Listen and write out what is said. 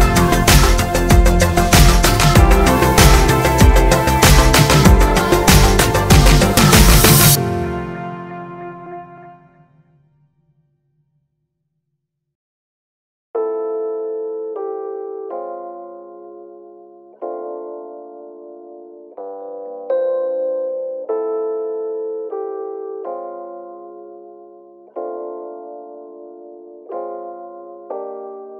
(no speech)